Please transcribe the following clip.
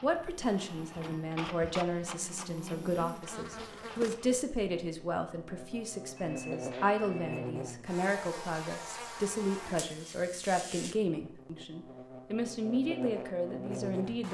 What pretensions has a man for a generous assistance or good offices, who has dissipated his wealth in profuse expenses, idle vanities, chimerical projects, dissolute pleasures, or extravagant gaming? It must immediately occur that these are indeed